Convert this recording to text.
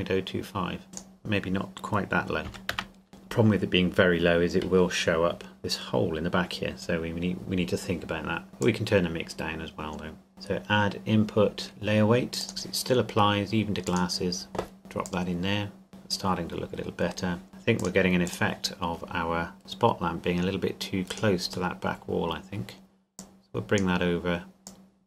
0.025, maybe not quite that low. The problem with it being very low is it will show up this hole in the back here, so we need to think about that. We can turn the mix down as well though. So add input layer weight, because it still applies even to glasses. Drop that in there. It's starting to look a little better. I think we're getting an effect of our spot lamp being a little bit too close to that back wall, I think. So we'll bring that over